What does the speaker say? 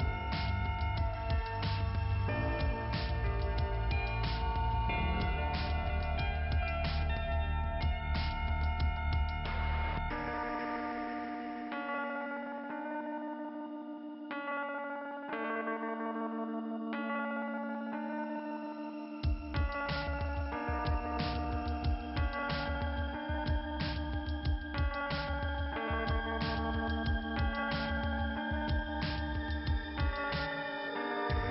(no speech)